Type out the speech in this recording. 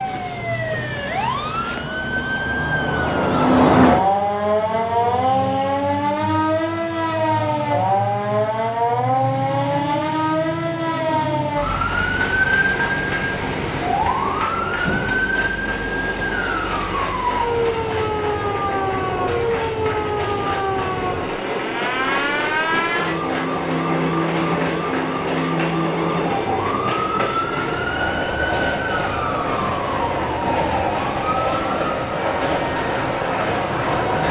(no speech)